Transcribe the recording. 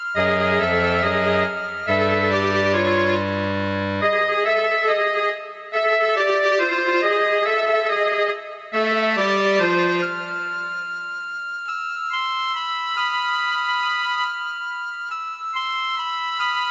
(no speech)